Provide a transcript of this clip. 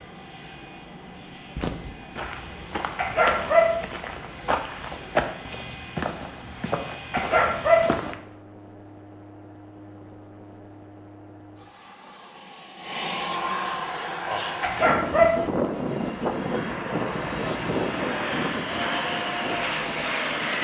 (no speech)